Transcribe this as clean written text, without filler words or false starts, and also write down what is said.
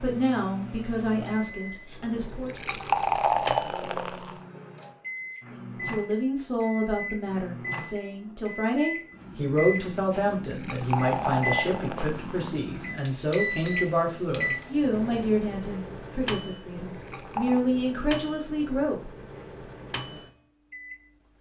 But now, because I ask it, and this poor to a living soul about the matter, saying, "Till Friday?" He rode to Southampton that he might find a ship equipped for sea, and so came to Barfleur. You, my dear Danton, forgive the freedom, merely incredulously grope.